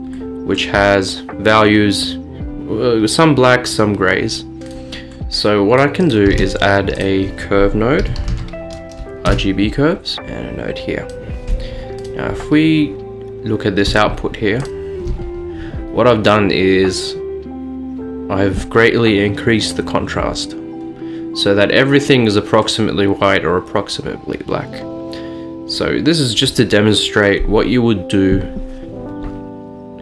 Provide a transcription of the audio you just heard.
which has values, some black, some grays. So what I can do is add a curve node, RGB curves, and a node here. Now if we look at this output here, what I've done is I've greatly increased the contrast so that everything is approximately white or approximately black. So this is just to demonstrate what you would do